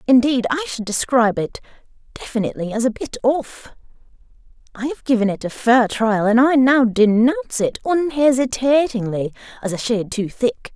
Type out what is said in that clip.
Indeed, I should describe it definitely as a bit off. I have given it a fair trial, and I now denounce it unhesitatingly as a shade too thick.